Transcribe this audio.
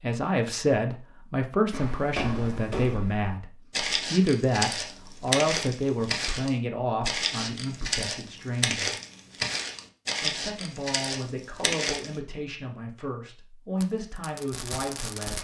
As I have said, my first impression was that they were mad. Either that, or else that they were playing it off on the unprotected stranger. My second ball was a colorable imitation of my first, only this time it was wide to left